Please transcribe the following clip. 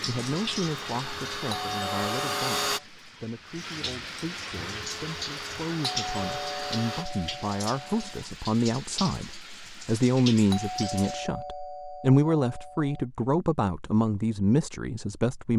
We had no sooner flossed the tip of one of our little belts than a creepy old fleet door simply closed upon us and buttoned by our hostess upon the outside, as the only means of keeping it shut, and we were left free to grope about among these mysteries as best we